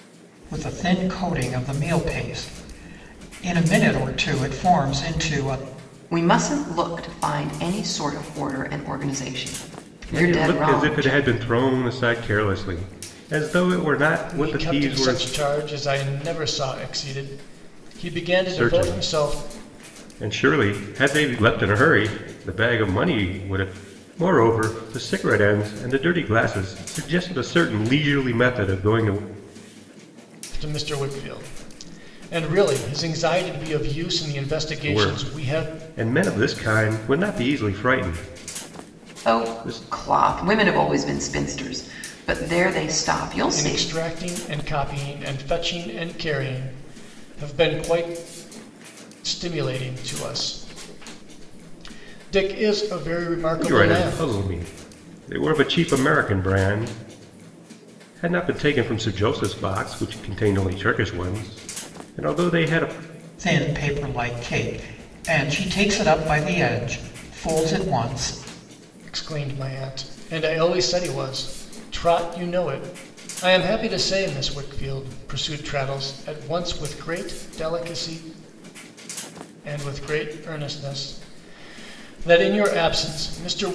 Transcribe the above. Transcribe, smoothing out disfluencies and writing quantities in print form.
with a thin coating of the meal paste. In a minute or two, it forms into a... We mustn't look to find any sort of order and organization. You're dead wrong. It looked as if it had been thrown aside carelessly, as though it were not what the thieves were. Such charge as I never saw exceeded. He began to devote himself. And surely, had they left in a hurry, the bag of money would have... Moreover, the cigarette ends and the dirty glasses suggested a certain leisurely method of going to Mr. Whitfield. And really, his anxiety to be of use in the investigations we have... And men of this kind would not be easily frightened. Oh, cloth. Women have always been spinsters. But there they stop, you'll see. In extracting and copying and fetching and carrying have been quite stimulating to us. Dick is a very remarkable man. Puzzled me. They were of a cheap American brand. Had not been taken from Sir Joseph's box, which contained only Turkish ones. And although they had a thin paper-like cape, and she takes it up by the edge, folds it once, exclaimed my aunt. And I always said he was. Trot, you know it. I am happy to say, Miss Wickfield, pursued Traddles, at once with great delicacy and with great earnestness, that in your absence, Mr.